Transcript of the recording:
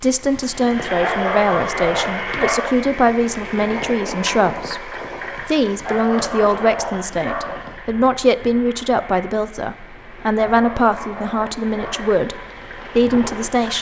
Distant a stone's throw from the railway station, but secluded by reason of many trees and shrubs. These, belonging to the old Wexton estate, had not yet been rooted up by the builder, and there ran a path through the heart of the miniature wood, leading to the station.